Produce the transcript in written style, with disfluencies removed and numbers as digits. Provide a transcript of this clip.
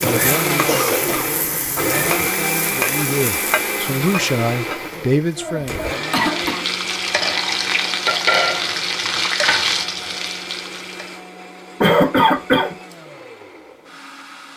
Shahushai, David's friend.